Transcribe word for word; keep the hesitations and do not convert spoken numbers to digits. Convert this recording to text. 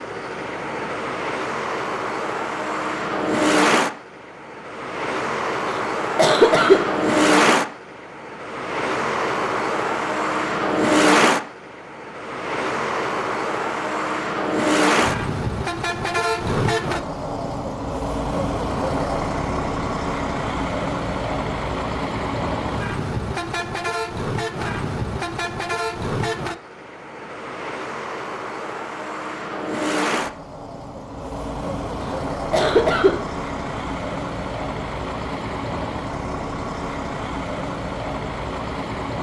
(no speech)